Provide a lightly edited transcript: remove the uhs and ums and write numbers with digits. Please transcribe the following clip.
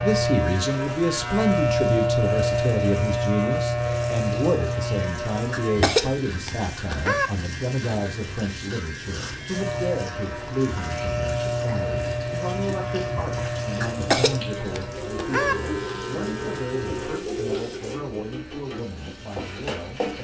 This series would be a splendid tribute to the versatility of his genius, and would at the same time be a biting satire on the demagogues of French literature who would dare to exclude him from their society. From the electric art and on the phones with their learning today the first bill ever awarded to a woman by war.